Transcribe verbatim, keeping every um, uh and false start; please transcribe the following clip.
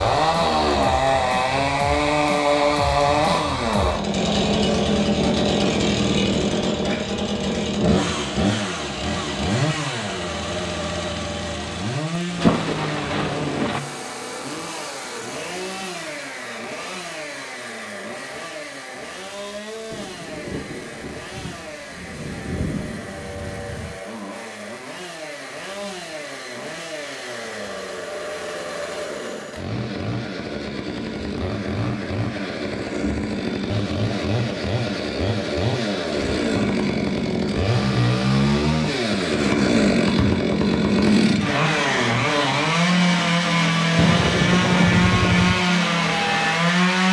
(no speech)